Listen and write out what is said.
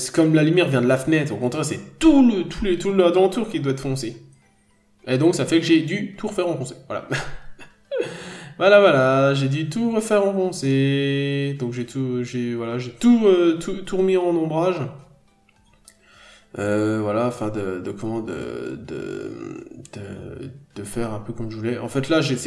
C'est comme la lumière vient de la fenêtre, au contraire, c'est tout l'alentour qui doit être foncé. Et donc, ça fait que j'ai dû tout refaire en foncé. Voilà. Voilà, j'ai dû tout refaire en foncé. Donc, j'ai tout remis en ombrage. Voilà, afin de faire un peu comme je voulais. En fait, là,